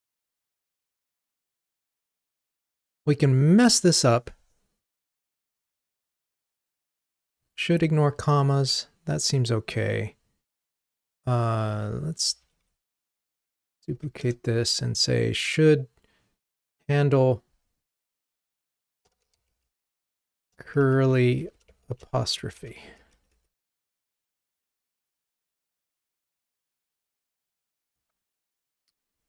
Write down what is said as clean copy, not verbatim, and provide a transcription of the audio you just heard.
We can mess this up. Should ignore commas. That seems okay. Let's duplicate this and say should handle curly apostrophe.